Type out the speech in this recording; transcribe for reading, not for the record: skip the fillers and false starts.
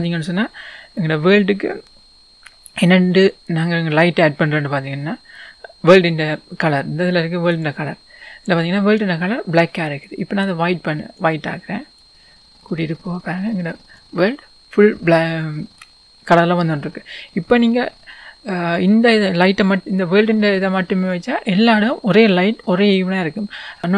பார்த்தீங்கன்னு சொன்னால் எங்களோட வேர்ல்டுக்கு என்னென்று நாங்கள் லைட் ஆட் பண்ணுறோன்னு பார்த்தீங்கன்னா வேர்ல்டின் கலர் இந்த இதில் இருக்குது வேர்ல்டின் கலர் இதில் பார்த்தீங்கன்னா வேர்ல்டின் கலர் பிளாக்காக இருக்குது இப்போ நான் அதை ஒயிட் ஆக்குறேன் கூட்டிகிட்டு போக பாருங்க எங்களோட வேர்ல்டு ஃபுல் கலரில் வந்துட்டுருக்கு இப்போ நீங்கள் இந்த லைட்டை இந்த வேர்ல்டின் இதை மட்டுமே வச்சா எல்லா இடம் ஒரே லைட் ஒரே ஈவனாக இருக்கும்